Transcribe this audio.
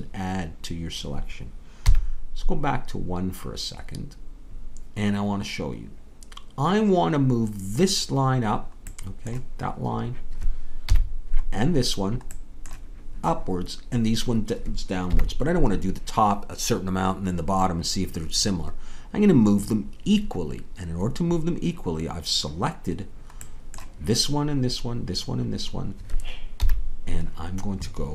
add to your selection. Let's go back to 1 for a second, and I want to show you. I want to move this line up, okay, that line, and this one upwards, and these ones downwards. But I don't want to do the top a certain amount and then the bottom and see if they're similar. I'm going to move them equally, and in order to move them equally, I've selected this one and this one, this one and this one, and I'm going to go